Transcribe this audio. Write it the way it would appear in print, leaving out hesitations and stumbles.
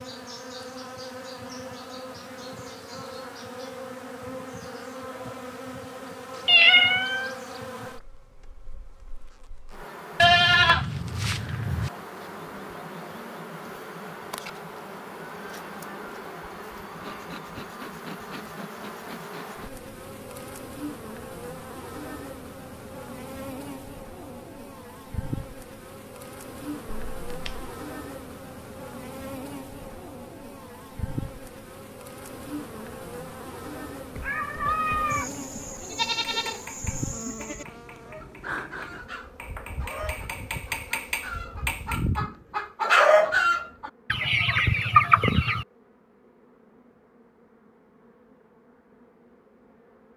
(no speech)